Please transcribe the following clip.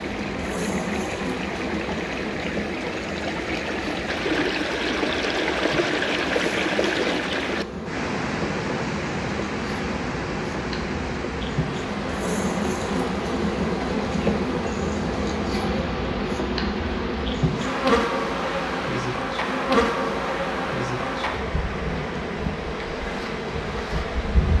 (no speech)